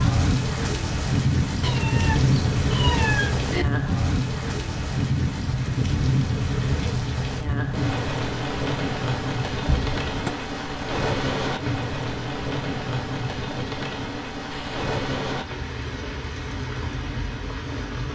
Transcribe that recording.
(no speech)